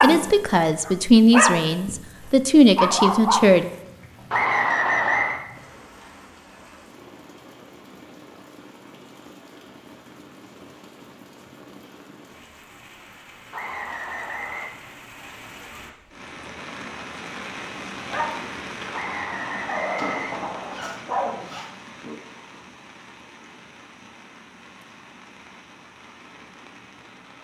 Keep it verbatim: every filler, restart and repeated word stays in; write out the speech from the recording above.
It is because between these reigns, the tunic achieved maturity.